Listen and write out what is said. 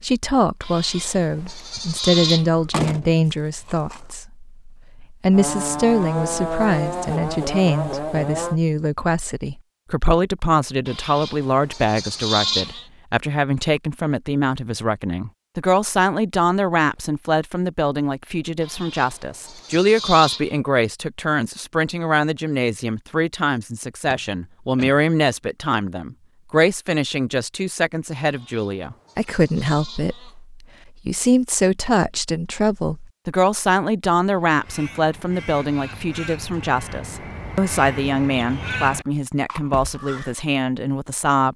She talked while she sewed, instead of indulging in dangerous thoughts. And Mrs. Sterling was surprised and entertained by this new loquacity. Cropoli deposited a tolerably large bag as directed, after having taken from it the amount of his reckoning. The girls silently donned their wraps and fled from the building like fugitives from justice. Julia Crosby and Grace took turns sprinting around the gymnasium 3 times in succession, while Miriam Nesbit timed them, Grace finishing just 2 seconds ahead of Julia. I couldn't help it. You seemed so touched and troubled. The girls silently donned their wraps and fled from the building like fugitives from justice. Sighed the young man, clasping his neck convulsively with his hand, and with a sob,